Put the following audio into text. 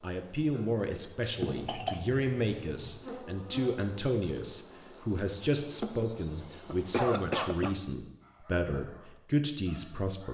I appeal more especially to Yuri Makers and to Antonius, who has just spoken with so much reason. Better, good deeds prosper.